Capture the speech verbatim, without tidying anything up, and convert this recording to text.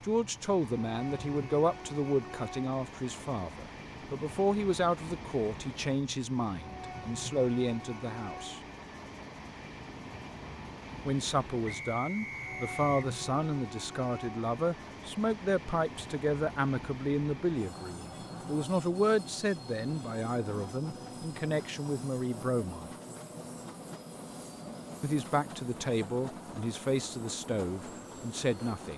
George told the man that he would go up to the wood cutting after his father, but before he was out of the court he changed his mind and slowly entered the house. When supper was done, the father, son and the discarded lover smoked their pipes together amicably in the billiard room. There was not a word said then by either of them in connection with Marie Bromar. With his back to the table and his face to the stove, and said nothing.